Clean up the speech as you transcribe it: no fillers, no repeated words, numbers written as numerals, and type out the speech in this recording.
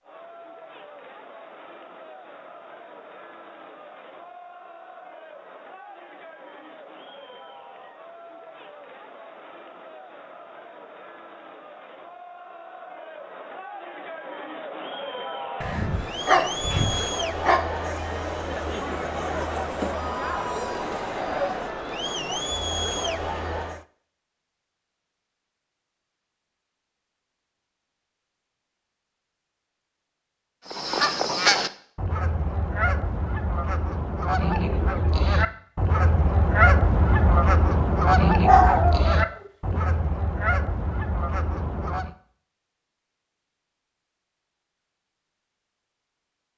(no speech)